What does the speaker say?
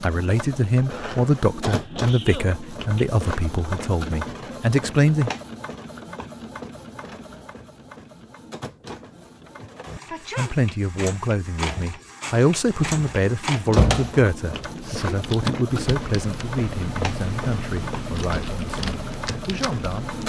I related to him while the doctor and the vicar and the other people had told me, and explained to him. And plenty of warm clothing with me. I also put on the bed a few volumes of Goethe, because I thought it would be so pleasant to read him in his own country, arrived on the scene. The gendarme